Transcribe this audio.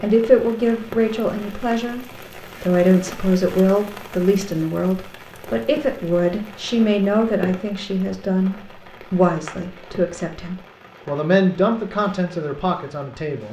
And if it will give Rachel any pleasure, though I don't suppose it will, the least in the world, but if it would, she may know that I think she has done wisely to accept him. Well, the men dumped the contents of their pockets on the table